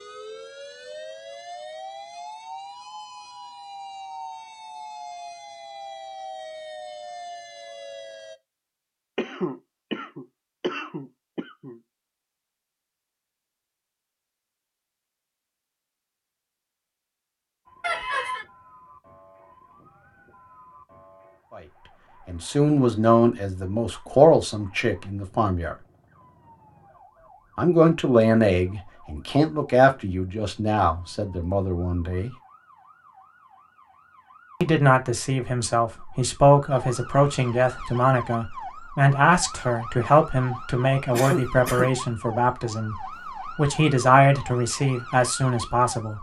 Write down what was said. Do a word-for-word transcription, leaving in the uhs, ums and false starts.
Fight, and soon was known as the most quarrelsome chick in the farmyard. "I'm going to lay an egg and can't look after you just now," said their mother one day. He did not deceive himself. He spoke of his approaching death to Monica and asked her to help him to make a worthy preparation for baptism, which he desired to receive as soon as possible.